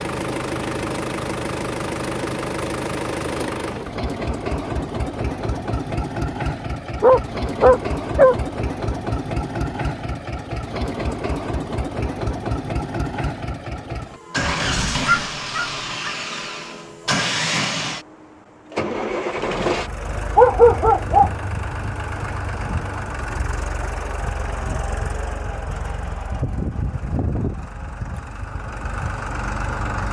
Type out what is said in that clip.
(no speech)